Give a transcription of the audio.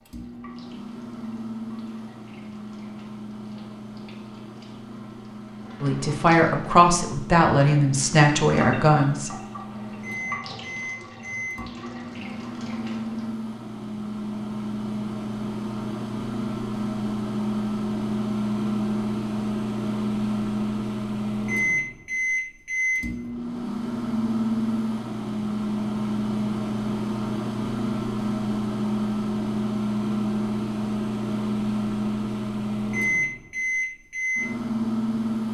To fire across it without letting them snatch away our guns.